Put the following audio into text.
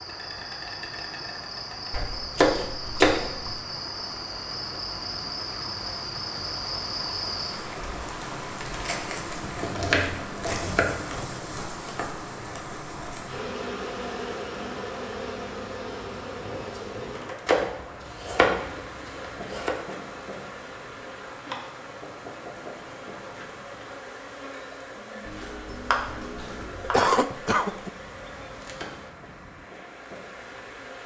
(no speech)